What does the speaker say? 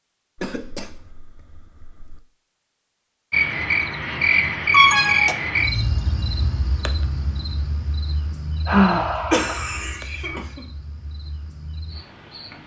(no speech)